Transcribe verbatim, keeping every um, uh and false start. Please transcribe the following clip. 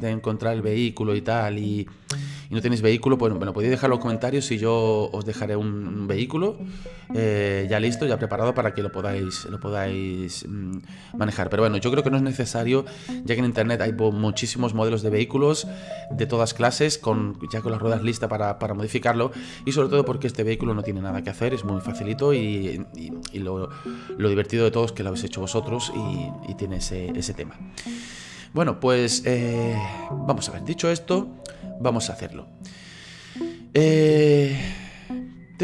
de encontrar el vehículo y tal, y, y no tenéis vehículo, pues bueno, podéis dejar los comentarios y yo os dejaré un, un vehículo eh, ya listo, ya preparado para que lo podáis, lo podáis mm, manejar. Pero bueno, yo creo que no es necesario, ya que en internet hay muchísimos modelos de vehículos de todas clases, con, ya con las ruedas listas para, para modificarlo, y sobre todo porque este vehículo no tiene nada que hacer, es muy facilito, y, y, y lo, lo divertido de todo es que lo habéis hecho vosotros y, y tiene ese, ese tema. Bueno, pues eh, vamos a ver, dicho esto, vamos a hacerlo. Eh...